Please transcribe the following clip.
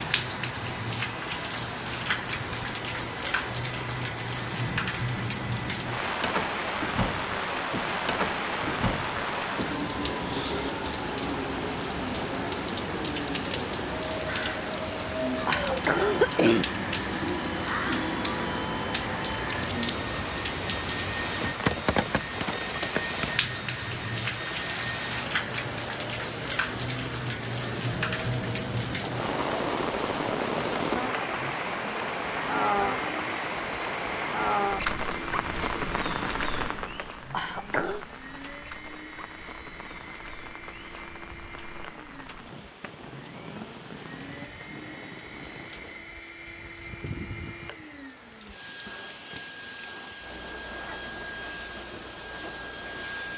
(no speech)